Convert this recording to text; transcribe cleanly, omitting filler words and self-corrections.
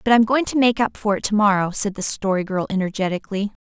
But I'm going to make up for it tomorrow, said the Story Girl energetically.